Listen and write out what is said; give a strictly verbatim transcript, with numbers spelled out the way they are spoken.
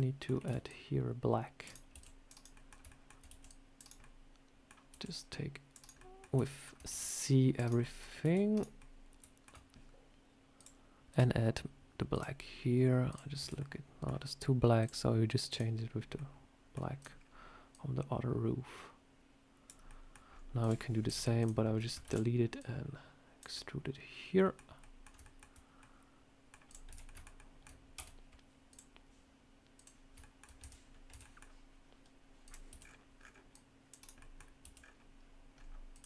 need to add here a black. Just take with C everything and add the black here. I just look at, oh, there's two blacks, so you just change it with the black on the other roof. Now we can do the same, but I will just delete it and extrude it here.